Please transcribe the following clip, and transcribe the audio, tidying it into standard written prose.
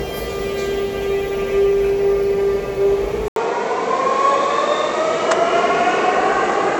(no speech)